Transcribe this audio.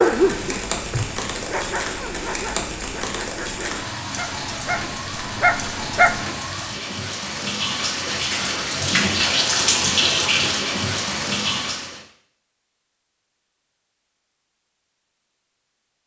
(no speech)